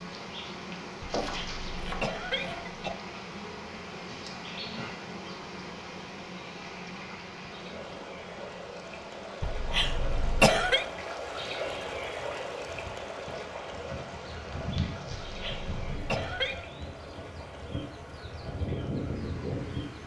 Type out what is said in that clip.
(no speech)